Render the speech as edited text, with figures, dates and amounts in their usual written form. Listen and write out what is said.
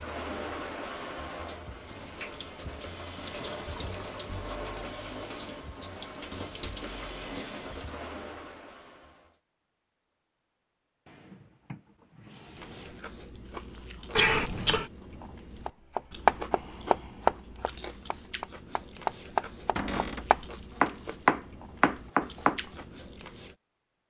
(no speech)